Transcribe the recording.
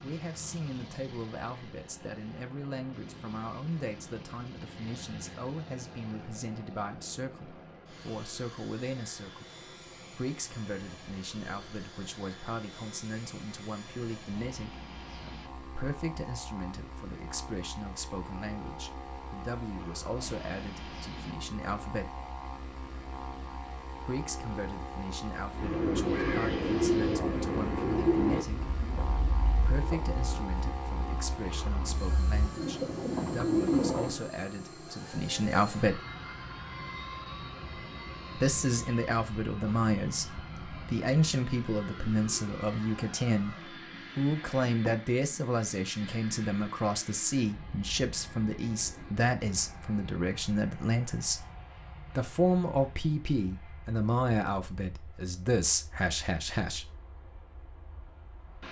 We have seen in the table of alphabets that in every language from our own day to the time of the Phoenicians, O has been represented by a circle, or a circle within a circle. Greeks converted the Phoenician alphabet, which was partly consonantal, into one purely phonetic, a perfect instrument for the expression of spoken language. The W was also added to the Phoenician alphabet. Greeks converted the Phoenician alphabet, which was partly consonantal, into one purely phonetic, perfect instrument for the expression of spoken language. The W was also added to the Phoenician alphabet. This is in the alphabet of the Mayas, the ancient people of the peninsula of Yucatan, who claim that their civilization came to them across the sea in ships from the east, that is, from the direction of Atlantis. The form of PP in the Maya alphabet is this ###.